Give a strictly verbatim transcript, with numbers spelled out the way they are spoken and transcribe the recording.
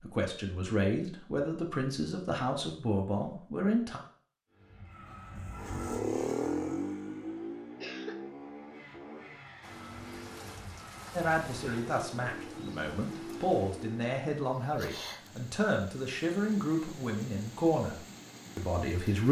A question was raised whether the princes of the House of Bourbon were in town. Their adversary, thus matched for the moment, paused in their headlong hurry and turned to the shivering group of women in the corner. The body of his